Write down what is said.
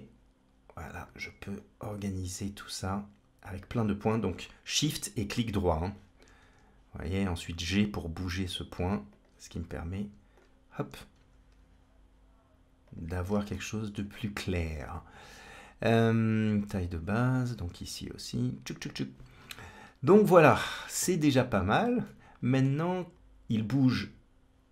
Voilà, je peux organiser tout ça avec plein de points. Donc Shift et clic droit. Hein. Vous voyez, ensuite G pour bouger ce point, ce qui me permet, hop, d'avoir quelque chose de plus clair. Taille de base, donc ici aussi. Tchouk, tchouk, tchouk. Donc voilà, c'est déjà pas mal. Maintenant, il bouge